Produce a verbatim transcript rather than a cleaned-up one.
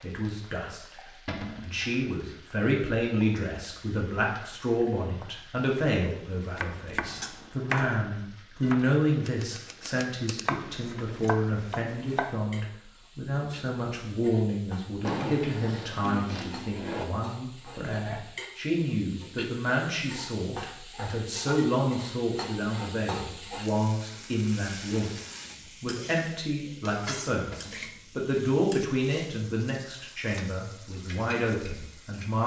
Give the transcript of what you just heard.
It was dusk, and she was very plainly dressed, with a black straw bonnet and a veil over her face. The man who, knowing this, sent his victim before an offended God, without so much warning as would have given him time to think one prayer. She knew that the man she sought, and had so long sought without avail, was in that room, was empty like the first, but the door between it and the next chamber was wide open, and Mark